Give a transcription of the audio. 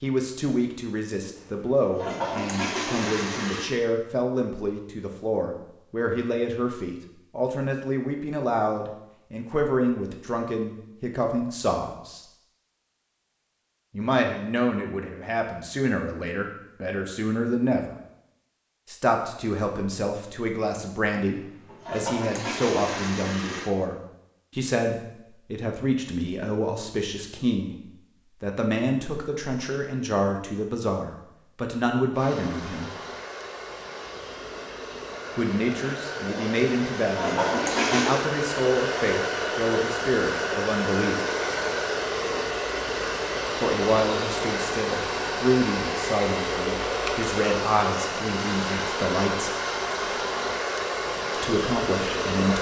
He was too weak to resist the blow, and, tumbling from the chair, fell limply to the floor, where he lay at her feet, alternately weeping aloud and quivering with drunken, hiccoughing sobs. "You might have known it would have happened sooner or later. Better sooner than never." Stopped to help himself to a glass of brandy, as he had so often done before, he said, "It hath reached me, O auspicious King, that the man took the trencher and jar to the bazaar, but none would buy them of him. Good natures may be made into bad ones, and out of a soul of faith flow a spirit of unbelief." For a while he stood still, brooding silently, his red eyes blinking at the light. To accomplish an